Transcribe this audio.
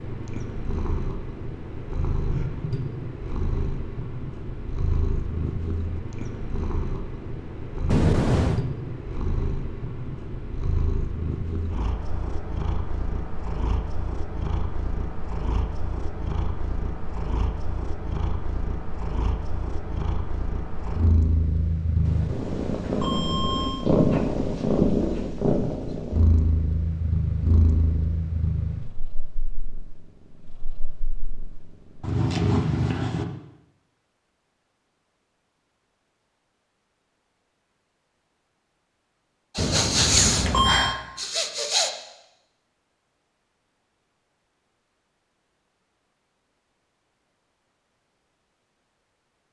(no speech)